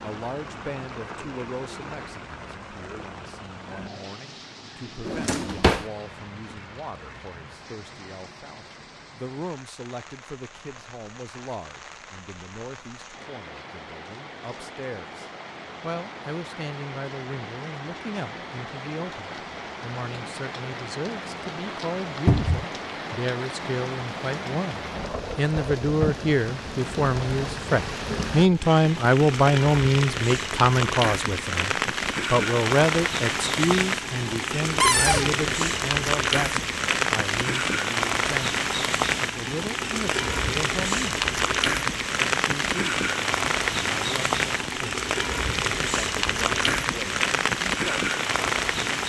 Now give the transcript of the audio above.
A large band of Tularosa Mexicans appeared on the scene one morning to prevent the young Wall from using water for his thirsty alfalfa. The room selected for the kids' home was large and in the northeast corner of the building, upstairs. Well, I was standing by the window and looking out into the open. The morning certainly deserves to be called beautiful. The air is still and quite warm. In the verdure here before me is fresh. Meantime, I will by no means make common cause with them, but will rather excuse and defend my liberty and audacity by means of the example of the little innocent little woman.